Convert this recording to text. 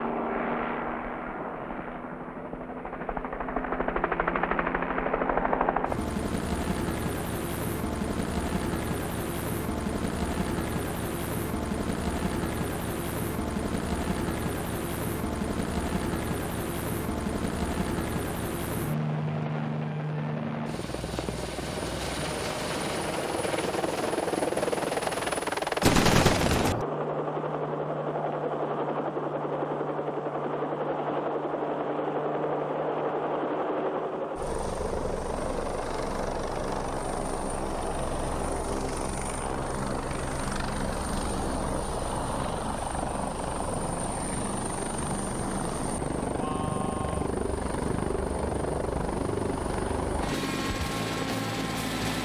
(no speech)